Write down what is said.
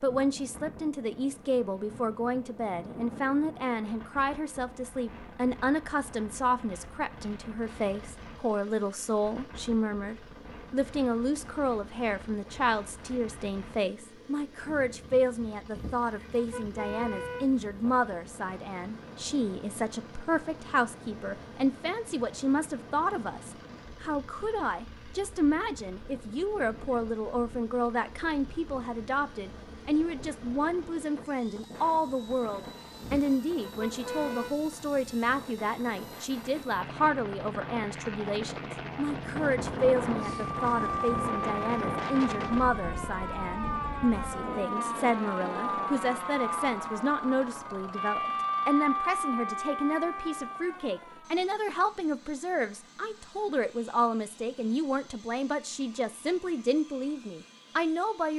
But when she slipped into the east gable before going to bed and found that Anne had cried herself to sleep, an unaccustomed softness crept into her face. "Poor little soul," she murmured, lifting a loose curl of hair from the child's tear-stained face. "My courage fails me at the thought of facing Diana's injured mother," sighed Anne. "She is such a perfect housekeeper, and fancy what she must have thought of us. How could I? Just imagine, if you were a poor little orphan girl that kind people had adopted, and you had just one bosom friend in all the world." And indeed, when she told the whole story to Matthew that night, she did laugh heartily over Anne's tribulations. "My courage fails me at the thought of facing Diana's injured mother," sighed Anne. "Messy things," said Marilla, whose aesthetic sense was not noticeably developed. "And then pressing her to take another piece of fruitcake and another helping of preserves. I told her it was all a mistake and you weren't to blame, but she just simply didn't believe me. I know by